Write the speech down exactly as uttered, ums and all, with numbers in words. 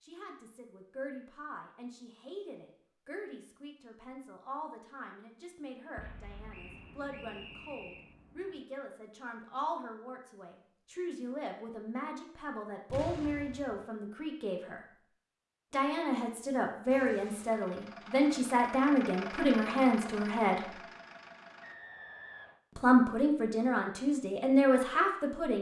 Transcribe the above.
She had to sit with Gertie Pye, and she hated it. Gertie squeaked her pencil all the time, and it just made her, Diana's, blood run cold. Ruby Gillis had charmed all her warts away. True's you live with a magic pebble that old Mary Jo from the creek gave her. Diana had stood up very unsteadily. Then she sat down again, putting her hands to her head. Plum pudding for dinner on Tuesday, and there was half the pudding